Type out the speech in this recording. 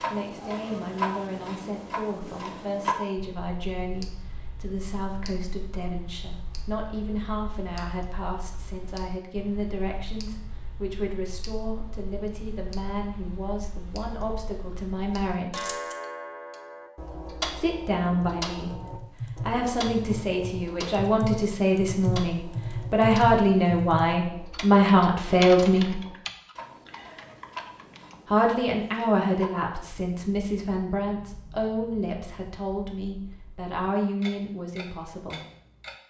Next day, my mother and I set forth on the first stage of our journey to the south coast of Devonshire. Not even half an hour had passed since I had given the directions which would restore to liberty the man who was the one obstacle to my marriage. "Sit down by me. I have something to say to you which I wanted to say this morning, but I hardly know why. My heart failed me." Hardly an hour had elapsed since Mrs. Van Brandt's own lips had told me that our union was impossible.